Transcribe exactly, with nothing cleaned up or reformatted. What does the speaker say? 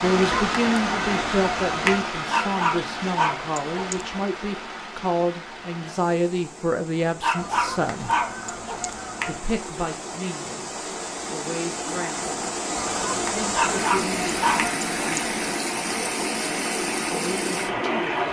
There was beginning to be felt that deep and somber melancholy which might be called anxiety for the absent sun. The pick bites me, the waves ramble, things beginning to